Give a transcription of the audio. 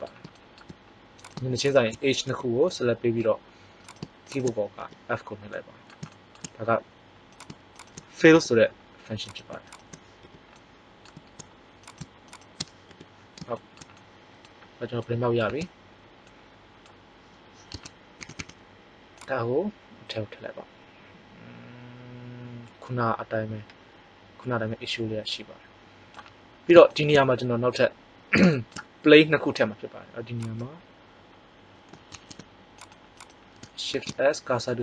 ညချင်းဆိုင် H နှစ်ခုကို select ပေးပြီးတော့ keyboard ပေါ်က F ကိုနှိပ်လိုက်ပါဒါက fail ဆိုတဲ့ function ဖြစ်ပါတယ်ဟုတ်ကျွန်တော် print out ရပြီဒါကိုထည့်လိုက်ပါခုနအတိုင်းပဲ issue လေးရှိပါတယ်ပြီးတော့ဒီနေရာမှာကျွန်တော်နောက်ထပ် play နှစ်ခုထည့်မှာဖြစ်ပါတယ်ဒီနေရာမှာshift s cursor